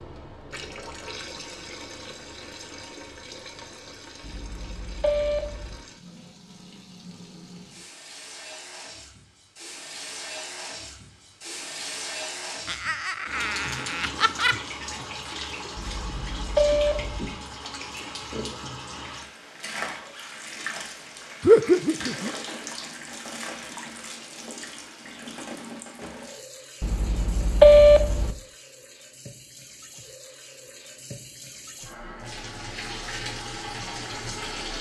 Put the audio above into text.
(no speech)